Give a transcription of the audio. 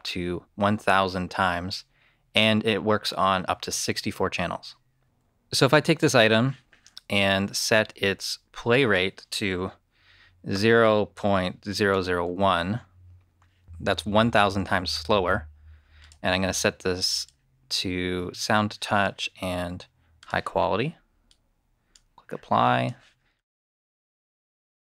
up to 1,000 times, and it works on up to 64 channels. So if I take this item and set its play rate to 0.001, that's 1,000 times slower, and I'm going to set this to sound to touch and high quality. Click apply.